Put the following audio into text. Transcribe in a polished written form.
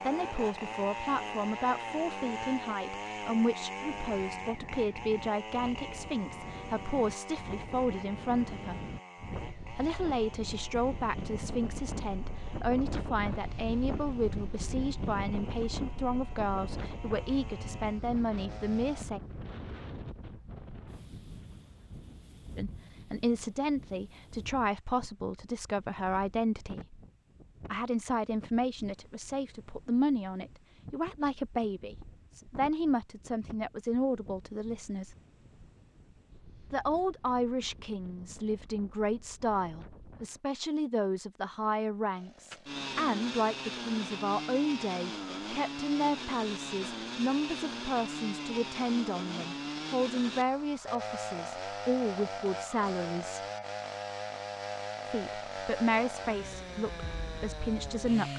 Then they paused before a platform about 4 feet in height, on which reposed what appeared to be a gigantic sphinx, her paws stiffly folded in front of her. A little later she strolled back to the Sphinx's tent, only to find that amiable Riddle besieged by an impatient throng of girls who were eager to spend their money for the mere sake. And incidentally to try if possible to discover her identity. I had inside information that it was safe to put the money on it. You act like a baby. Then he muttered something that was inaudible to the listeners. The old Irish kings lived in great style, especially those of the higher ranks, and, like the kings of our own day, kept in their palaces numbers of persons to attend on them, holding various offices, all with good salaries. But Mary's face looked as pinched as a nut.